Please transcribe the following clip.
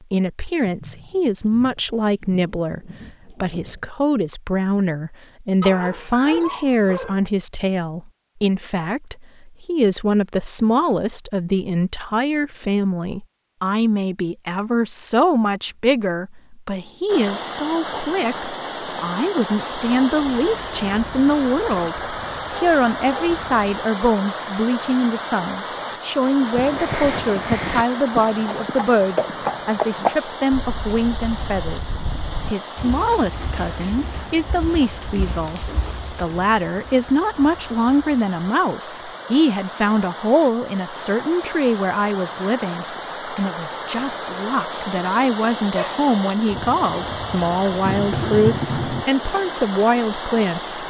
In appearance he is much like Nibbler, but his coat is browner and there are fine hairs on his tail. In fact, he is one of the smallest of the entire family. I may be ever so much bigger, but he is so quick, I wouldn't stand the least chance in the world." Here on every side are bones bleaching in the sun, showing where the poachers had tiled the bodies of the birds as they stripped them of wings and feathers. His smallest cousin is the least weasel. The latter is not much longer than a mouse. He had found a hole in a certain tree where I was living, and it was just luck that I wasn't at home when he called. Small wild fruits and parts of wild plants